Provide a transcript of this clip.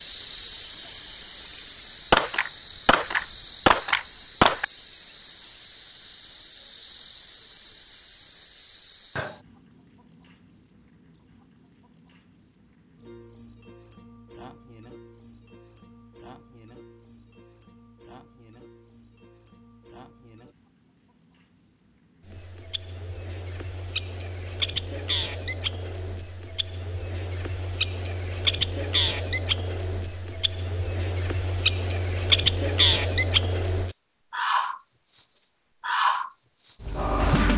(no speech)